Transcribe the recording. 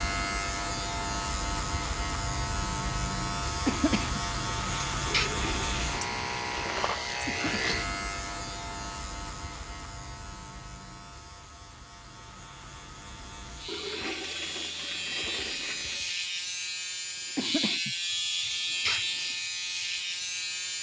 (no speech)